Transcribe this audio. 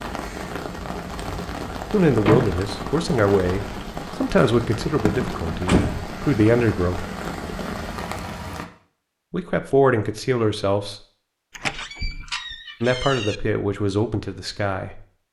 Even in the wilderness, forcing our way, sometimes with considerable difficulty, through the undergrowth. We crept forward and concealed ourselves in that part of the pit which was open to the sky.